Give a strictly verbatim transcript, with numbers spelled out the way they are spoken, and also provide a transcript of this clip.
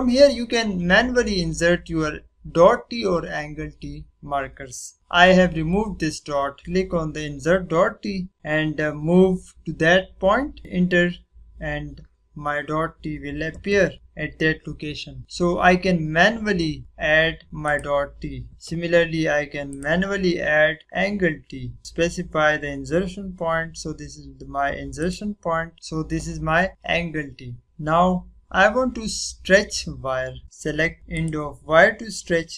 From here you can manually insert your dot T or angle T markers. I have removed this dot. Click on the insert dot T and uh, move to that point, enter, and my dot T will appear at that location. So I can manually add my dot T. Similarly, I can manually add angle T. Specify the insertion point. So this is my insertion point. So this is my angle T. Now I want to stretch wire. Select end of wire to stretch.